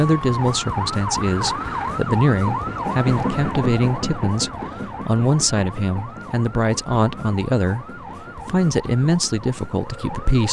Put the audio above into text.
Another dismal circumstance is that Venere, having the captivating Tiphys on one side of him and the bride's aunt on the other, finds it immensely difficult to keep the peace.